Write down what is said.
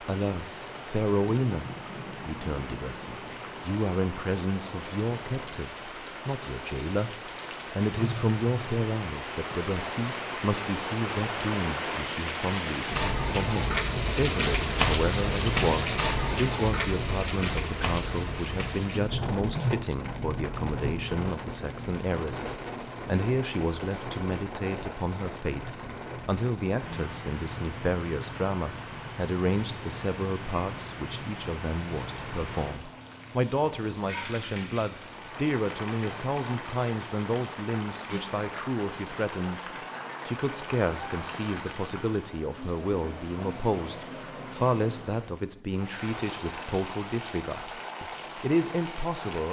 Alas, fair Rowena, returned the vessel, you are in presence of your captive, not your jailer, and it is from your fair eyes that De Bracy must receive that doom which you fondly expect from him. Desolate, however, as it was, this was the apartment of the castle which had been judged most fitting for the accommodation of the Saxon heiress, and here she was left to meditate upon her fate, until the actors in this nefarious drama had arranged the several parts which each of them was to perform. My daughter is my flesh and blood, dearer to me 1,000 times than those limbs which thy cruelty threatens. She could scarce conceive the possibility of her will being opposed, far less that of its being treated with total disregard. It is impossible